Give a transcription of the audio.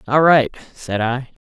"All right," said I.